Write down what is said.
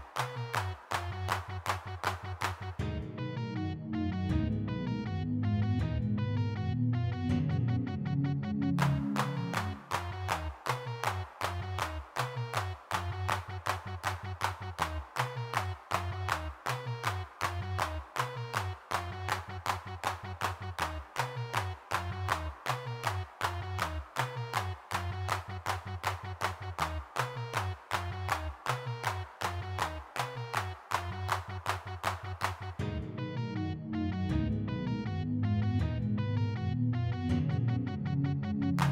(no speech)